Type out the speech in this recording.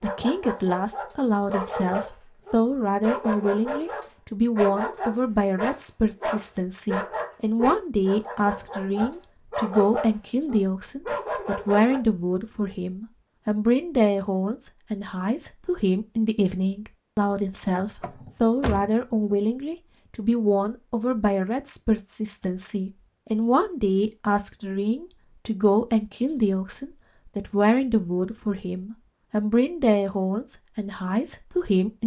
The king at last allowed himself, though rather unwillingly, to be won over by Red's persistency, and one day asked the ring to go and kill the oxen that were in the wood for him, and bring their horns and hides to him in the evening. Allowed himself, though rather unwillingly, to be won over by Red's persistency, and one day asked the ring to go and kill the oxen that were in the wood for him, and bring their horns and hides to him